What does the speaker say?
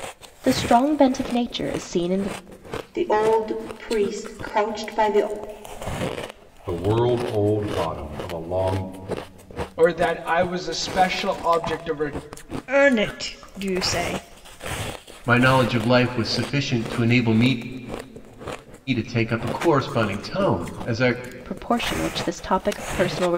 The strong bent of nature is seen in the old priest crouched by the world-old bottom of a long... Or that I was a special object of... Earn it, do you say? My knowledge of life was sufficient to enable me to take up a corresponding tone as I... Proportion which this topic of personal